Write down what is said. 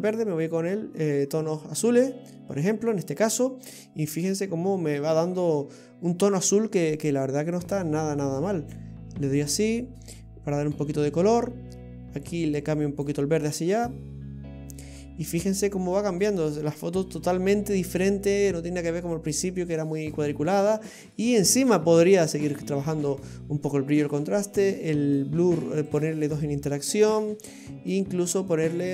verde, me voy con el tonos azules, por ejemplo, en este caso, y fíjense cómo me va dando un tono azul que la verdad que no está nada mal. Le doy así para dar un poquito de color, aquí le cambio un poquito el verde hacia allá, y fíjense cómo va cambiando, la foto totalmente diferente, no tiene nada que ver como al principio que era muy cuadriculada, y encima podría seguir trabajando un poco el brillo, el contraste, el blur, ponerle 2 en interacción, e incluso ponerle